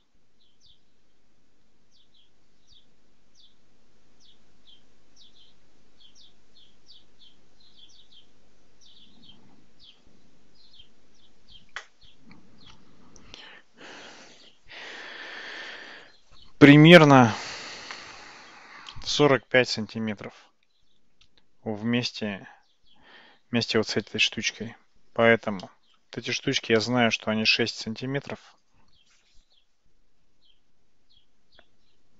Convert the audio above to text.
Примерно 45 сантиметров вместе вот с этой штучкой. Поэтому вот эти штучки, я знаю, что они 6 сантиметров.